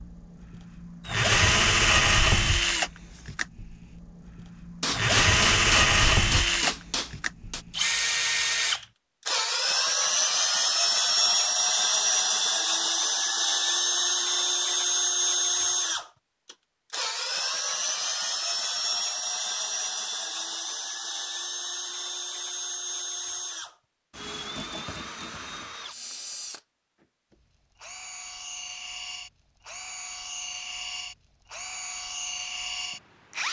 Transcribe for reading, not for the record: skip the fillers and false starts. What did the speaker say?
(no speech)